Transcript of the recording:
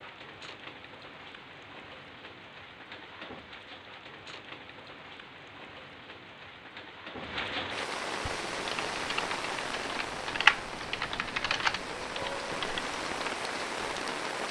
(no speech)